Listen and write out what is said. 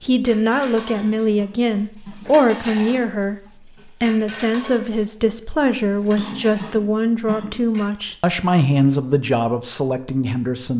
He did not look at Milly again, or come near her, and the sense of his displeasure was just the one drop too much. Wash my hands of the job of selecting Henderson